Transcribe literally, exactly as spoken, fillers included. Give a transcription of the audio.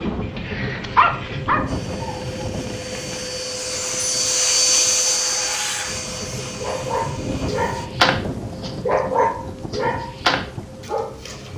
(no speech)